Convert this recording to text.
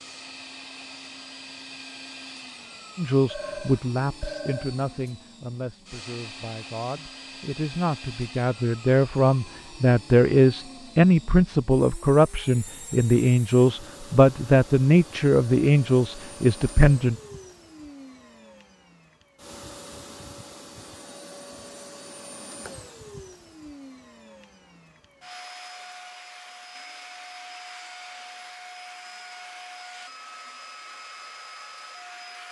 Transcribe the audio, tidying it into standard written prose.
Angels would lapse into nothing unless preserved by God. It is not to be gathered therefrom that there is any principle of corruption in the angels, but that the nature of the angels is dependent